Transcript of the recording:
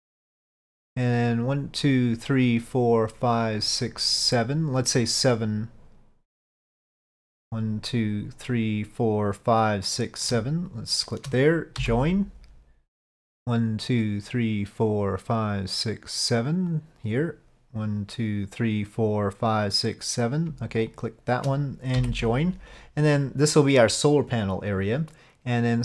And 1, 2, 3, 4, 5, 6, 7. Let's say 7. 1, 2, 3, 4, 5, 6, 7. Let's click there. Join. 1, 2, 3, 4, 5, 6, 7. Here. 1, 2, 3, 4, 5, 6, 7. Okay, click that one and join. And then this will be our solar panel area. And then